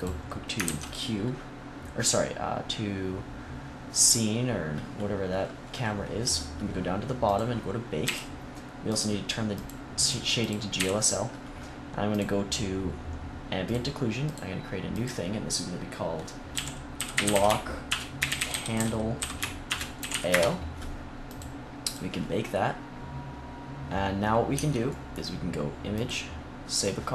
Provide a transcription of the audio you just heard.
go to cube, or sorry, to scene or whatever that camera is, and we go down to the bottom and go to bake. We also need to turn the shading to GLSL. I'm going to go to ambient occlusion. I'm going to create a new thing, and this is going to be called block handle AO. We can bake that, and now what we can do is we can go image, save a copy.